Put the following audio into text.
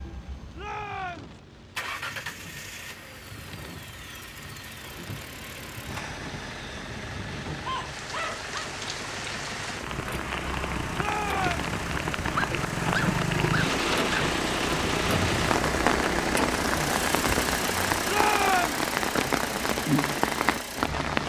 (no speech)